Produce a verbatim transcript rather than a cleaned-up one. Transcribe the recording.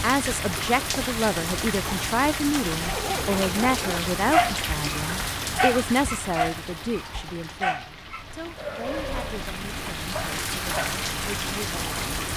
as its objectionable lover had either contrived a meeting or had met her without contriving, it was necessary that the Duke should be informed. So when he had his own return post to the which he was